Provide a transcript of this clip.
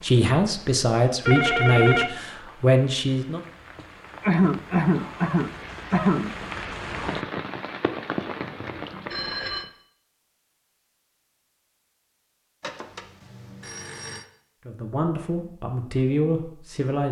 She has, besides, reached an age when she's not... of the wonderful but material civilization.